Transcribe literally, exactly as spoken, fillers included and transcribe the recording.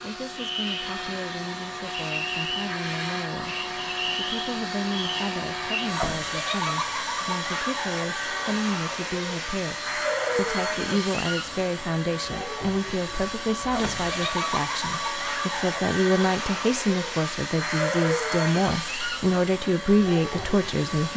Athos has been the popular romantic of Fontainebleau Memorial. The people had been in the habit of covering ballads with honey, and in particular honey in which a bee had perished. Detect the evil at its very foundation, and we feel perfectly satisfied with its action, except that we would like to hasten the course of the disease still more, in order to abbreviate the tortures in